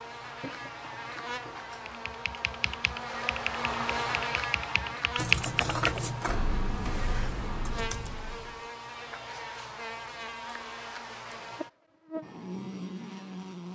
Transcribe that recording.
(no speech)